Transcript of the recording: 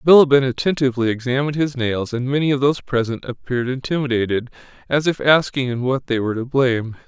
Bilibin attentively examined his nails, and many of those present appeared intimidated, as if asking in what they were to blame.